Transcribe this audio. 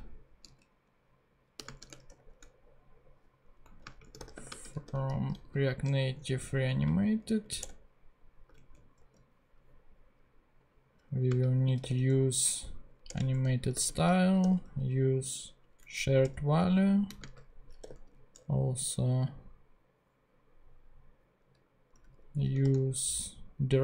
from React Native Reanimated. We will need to use animated style, use shared value, also use